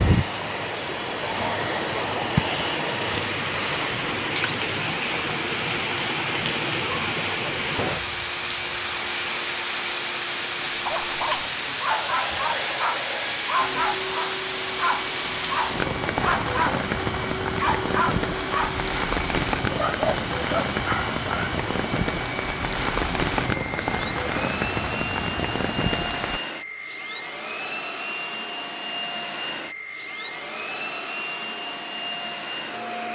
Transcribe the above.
(no speech)